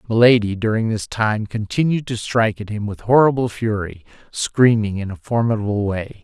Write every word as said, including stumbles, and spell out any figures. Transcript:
Milady during this time continued to strike at him with horrible fury, screaming in a formidable way.